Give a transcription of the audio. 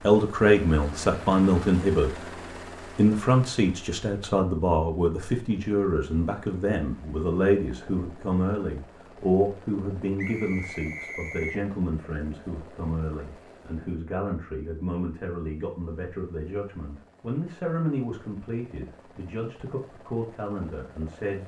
Elder Craig Mill sat by Milton Hibbard. In the front seats just outside the bar were the 50 jurors, and back of them were the ladies who had come early, or who had been given the seats of their gentlemen friends who had come early, and whose gallantry had momentarily gotten the better of their judgment. When this ceremony was completed, the judge took up the court calendar and said,